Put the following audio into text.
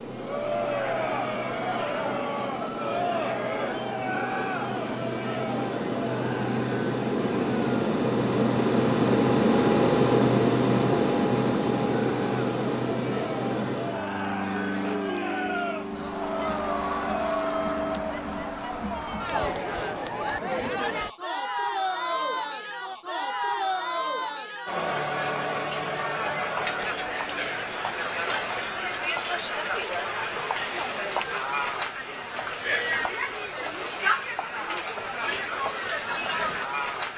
(no speech)